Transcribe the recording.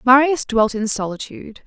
Marius dwelt in solitude.